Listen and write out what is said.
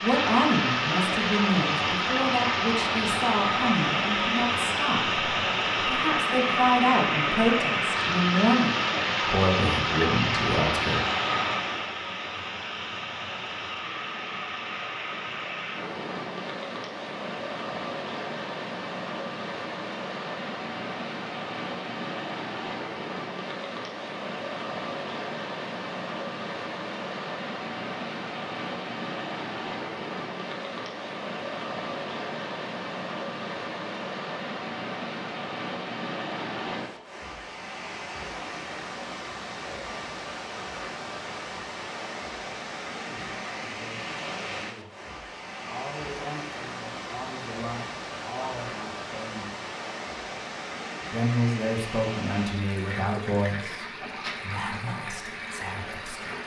What animal must have been made before that which they saw coming and could not stop? Perhaps they cried out in protest in the morning. Or they had ridden to the altar. Then was there spoken unto me without voice,